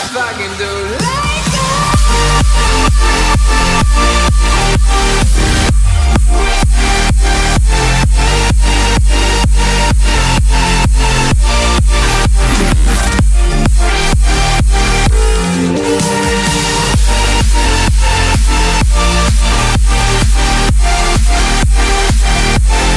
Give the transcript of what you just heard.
Fucking do like